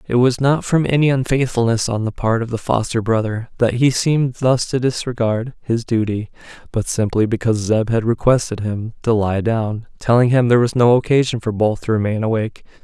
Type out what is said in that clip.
It was not from any unfaithfulness on the part of the foster brother that he seemed thus to disregard his duty, but simply because Zeb had requested him to lie down, telling him there was no occasion for both to remain awake.